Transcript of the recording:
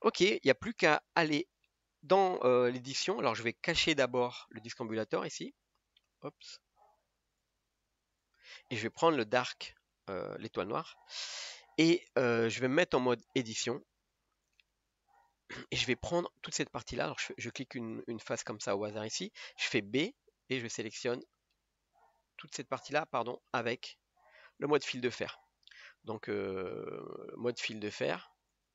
Ok, il n'y a plus qu'à aller dans l'édition. Alors je vais cacher d'abord le disque ambulateur ici. Oups. Et je vais prendre le dark, l'étoile noire. Et je vais me mettre en mode édition. Et je vais prendre toute cette partie-là. Alors je clique une face comme ça au hasard ici. Je fais B et je sélectionne toute cette partie-là, pardon, avec le mode fil de fer. Donc mode fil de fer.